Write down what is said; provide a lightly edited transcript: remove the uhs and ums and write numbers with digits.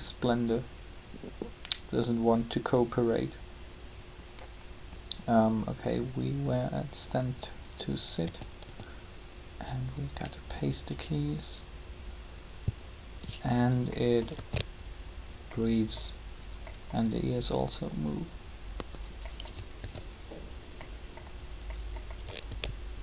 Splendor doesn't want to cooperate. Okay, we were at stand to sit, and we got to paste the keys, and it breathes, and the ears also move.